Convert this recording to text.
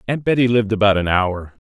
Aunt Betty lived about an hour.